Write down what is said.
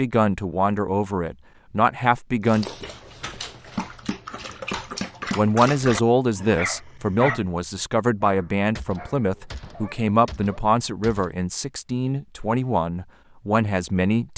begun to wander over it, not half begun. When one is as old as this, for Milton was discovered by a band from Plymouth who came up the Neponset River in 1621, one has many